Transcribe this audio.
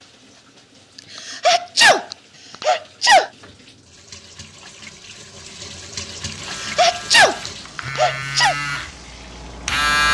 Achoo! Achoo! Achoo! Achoo!